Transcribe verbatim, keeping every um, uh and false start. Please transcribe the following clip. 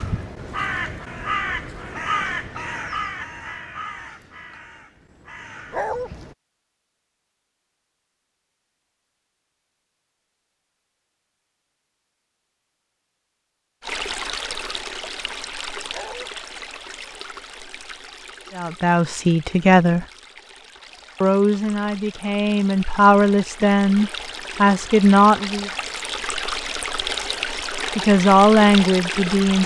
Shalt thou see together. Frozen I became, and powerless then, ask it not, because all language would be in